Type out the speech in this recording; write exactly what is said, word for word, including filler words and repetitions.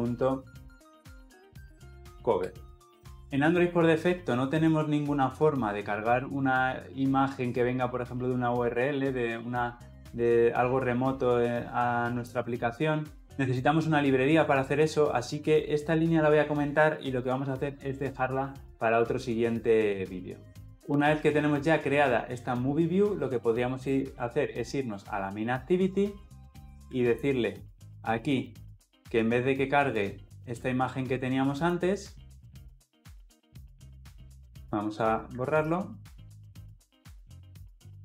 punto cover. En Android por defecto no tenemos ninguna forma de cargar una imagen que venga, por ejemplo, de una U R L, de, una, de algo remoto a nuestra aplicación. Necesitamos una librería para hacer eso, así que esta línea la voy a comentar y lo que vamos a hacer es dejarla para otro siguiente vídeo. Una vez que tenemos ya creada esta Movie View, lo que podríamos ir, hacer es irnos a la Main Activity y decirle aquí que en vez de que cargue esta imagen que teníamos antes, vamos a borrarlo,